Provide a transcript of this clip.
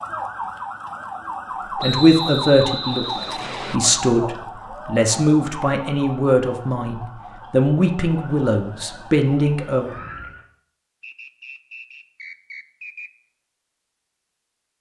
And with averted look he stood, less moved by any word of mine than weeping willows bending over.